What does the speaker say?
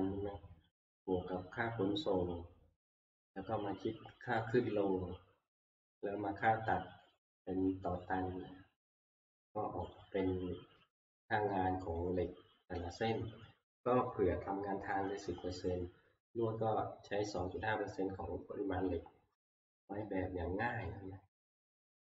บวกกับค่าขนส่งแล้วก็มาคิดค่าขึ้นลงแล้วมาค่าตัดเป็นต่อตันก็ออกเป็นค่างานของเหล็กแต่ละเส้นก็เผื่อทำงานทางได้ 10% ลวดก็ใช้ 2.5% ของปริมาณเหล็กไว้แบบอย่างง่ายนะ